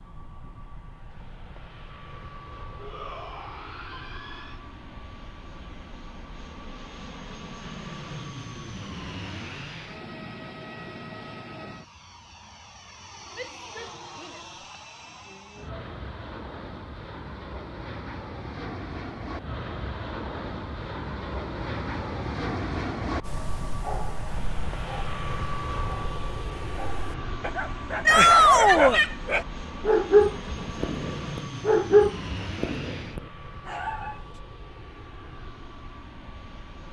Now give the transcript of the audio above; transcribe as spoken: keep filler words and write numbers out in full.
(no speech)